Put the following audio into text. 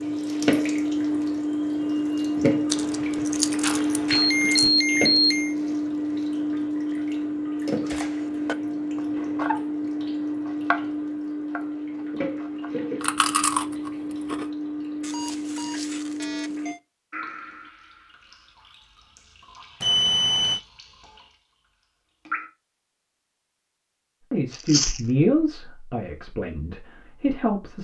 It's 2 meals, I explained. It helps